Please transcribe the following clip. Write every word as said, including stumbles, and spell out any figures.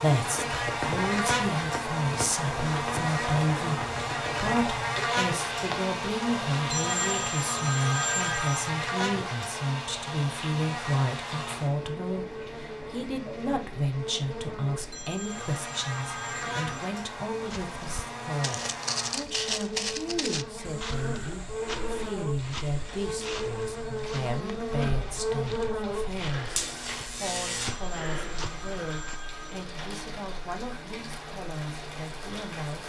That's the point he had for his sudden little baby. God asked the goblin continually to smile complacently and seemed to be feeling quite comfortable. He did not venture to ask any questions and went on with his thought. What shall we do? Said Baby, feeling that this was a very bad state of affairs. All colors in the world, and it is about one of these colors that we are now